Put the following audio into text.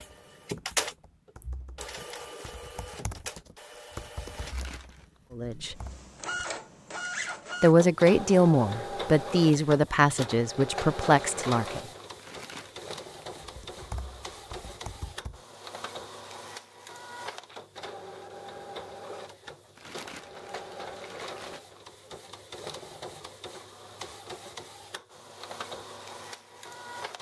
There was a great deal more, but these were the passages which perplexed Larkin.